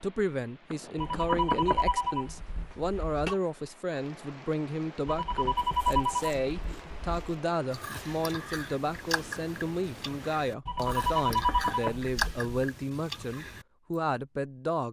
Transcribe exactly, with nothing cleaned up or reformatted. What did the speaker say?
To prevent his incurring any expense, one or other of his friends would bring him tobacco and say, "Thakur Dada, this morning some tobacco sent to me from Gaya." On a time, there lived a wealthy merchant who had a pet dog.